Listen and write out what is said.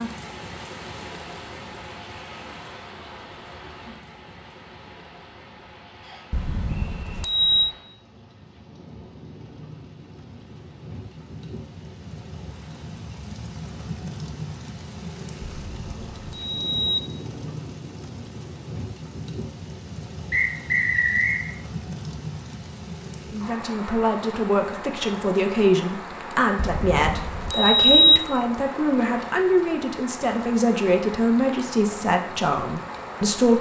Inventing a polite little work of fiction for the occasion. And let me add that I came to find that rumor had underrated instead of exaggerated Her Majesty's sad charm, distorted